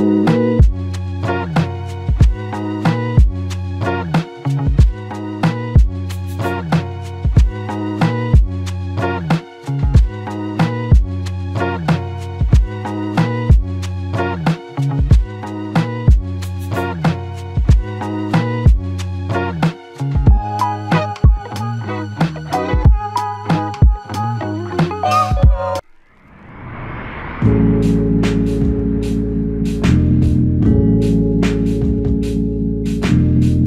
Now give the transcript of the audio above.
(no speech)